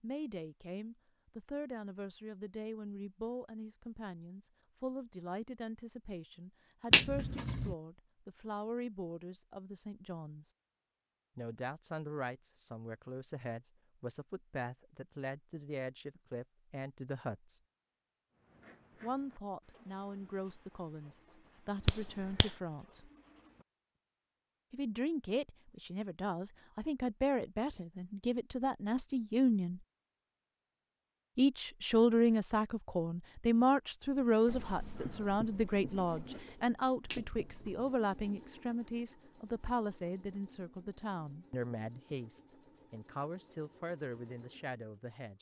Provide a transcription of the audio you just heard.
May Day came, the 3rd anniversary of the day when Ribot and his companions, full of delighted anticipation, had first explored the flowery borders of the St. Johns. No doubt on the right, somewhere close ahead, was a footpath that led to the edge of the cliff and to the hut. One thought now engrossed the colonists, that of return to France. "If he'd drink it, which he never does, I think I'd bear it better than give it to that nasty Union." Each shouldering a sack of corn, they marched through the rows of huts that surrounded the great lodge, and out betwixt the overlapping extremities of the palisade that encircled the town. In their mad haste, and cower still farther within the shadow of the hedge.